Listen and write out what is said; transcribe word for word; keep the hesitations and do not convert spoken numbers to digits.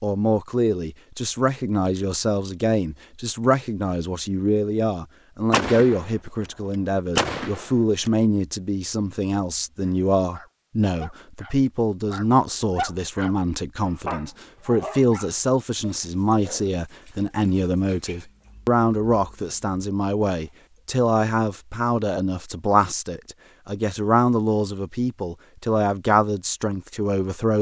or more clearly, just recognise yourselves again. Just recognise what you really are, and let go your hypocritical endeavours, your foolish mania to be something else than you are. No, the people does not soar to this romantic confidence, for it feels that selfishness is mightier than any other motive. Round a rock that stands in my way, till I have powder enough to blast it. I get around the laws of a people, till I have gathered strength to overthrow